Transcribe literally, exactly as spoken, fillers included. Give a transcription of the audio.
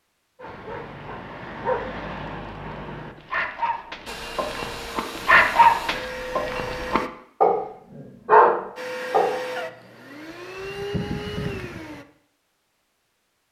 (no speech)